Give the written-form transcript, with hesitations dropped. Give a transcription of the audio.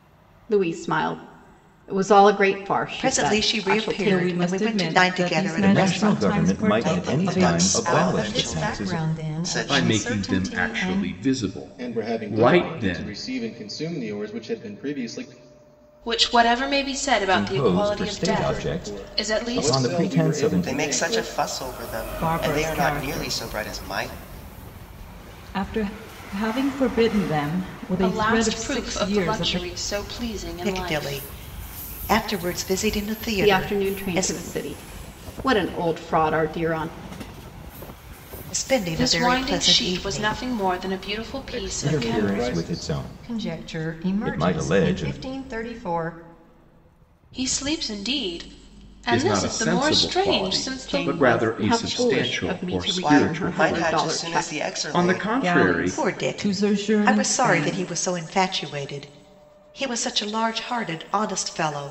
Louise smiled. It was all a great farce, Presently she reappeared, and we went to dine together at a restaurant. The national government might at any time abolish the taxes by making them actually visible. And we're having difficulty to receive and consume the ores which had been previously... Which, whatever may be said about the equality of death, is at least... On the pretense of... They make such a fuss over them, and they are not nearly so bright as mine. After having forbidden them with a thread of 6 years of luxury so pleasing in Piccadilly, afterwards visiting the theater... The afternoon train to the city. What an old fraud our dear aunt. Spending this winding sheet was nothing more than a beautiful piece of interference with its own. Conjecture emerges it might allege in 1534. He sleeps indeed, and this is the more strange since the... But rather a substantial or spiritual $100 On the contrary... Poor Dick. I was sorry that he was so infatuated. He was such a large-hearted, honest fellow.